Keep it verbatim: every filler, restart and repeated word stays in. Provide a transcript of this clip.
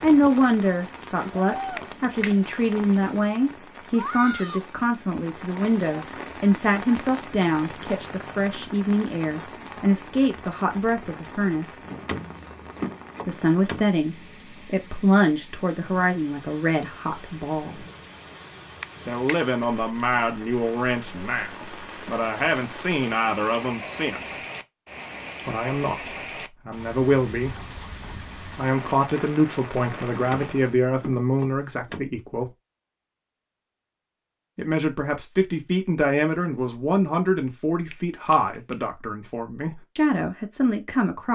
And no wonder, thought Gluck, after being treated in that way. He sauntered disconsolately to the window, and sat himself down to catch the fresh evening air, and escape the hot breath of the furnace. The sun was setting. It plunged toward the horizon like a red-hot ball. They're living on the Mired Mule Ranch now, but I haven't seen either of them since. But I am not. I never will be. I am caught at the neutral point where the gravity of the Earth and the Moon are exactly equal. It measured perhaps fifty feet in diameter and was one hundred forty feet high, the doctor informed me. Shadow had suddenly come across